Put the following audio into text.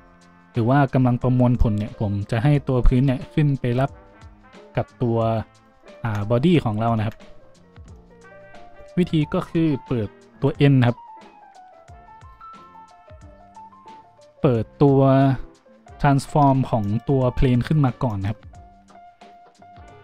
หรือว่ากำลังประมวลผลเนี่ยผมจะให้ตัวพื้นเนี่ยขึ้นไปรับกับตัวบอดี้ของเรานะครับวิธีก็คือเปิดตัว N ครับเปิดตัว transform ของตัว plane ขึ้นมาก่อนนะครับ